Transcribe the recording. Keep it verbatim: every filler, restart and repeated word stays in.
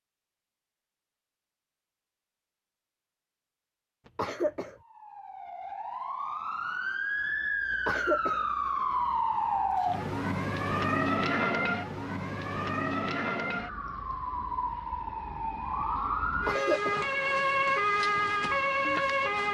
(no speech)